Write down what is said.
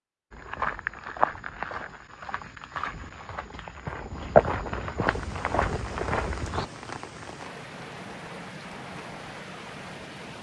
(no speech)